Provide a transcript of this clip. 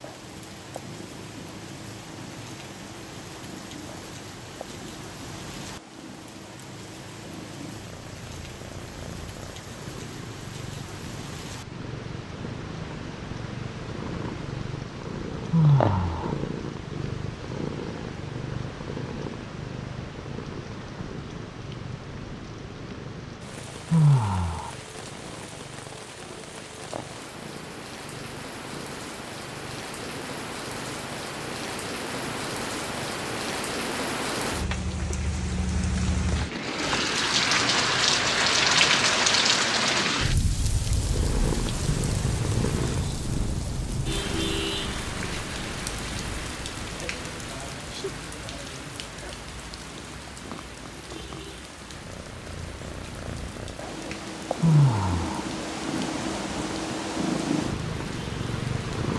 (no speech)